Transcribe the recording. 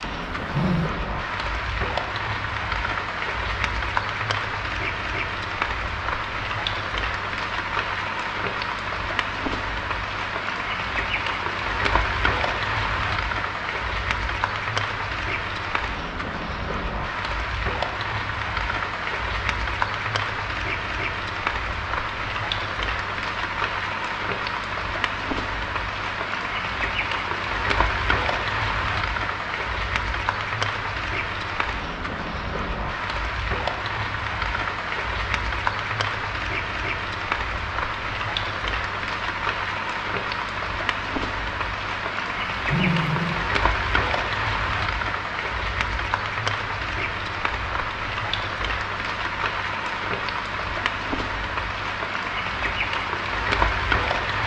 (no speech)